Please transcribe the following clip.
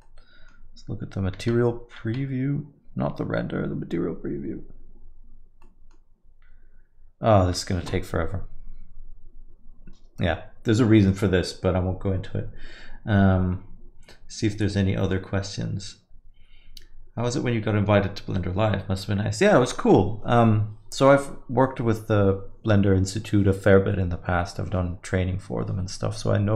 Let's look at the material preview, not the render, the material preview. Oh, this is going to take forever. Yeah, there's a reason for this, but I won't go into it. See if there's any other questions. How was it when you got invited to Blender Live? Must have been nice. Yeah, it was cool. So I've worked with the Blender Institute a fair bit in the past. I've done training for them and stuff, so I know